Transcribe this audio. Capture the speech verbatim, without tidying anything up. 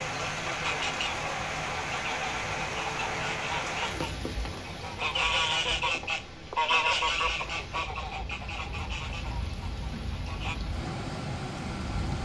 (no speech)